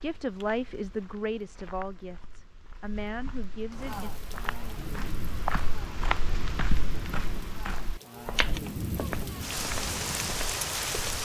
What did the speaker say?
Gift of life is the greatest of all gifts. A man who gives it